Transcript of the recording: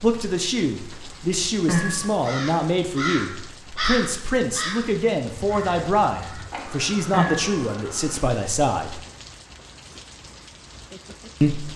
Look to the shoe. This shoe is too small and not made for you. Prince, prince, look again for thy bride, for she's not the true one that sits by thy side.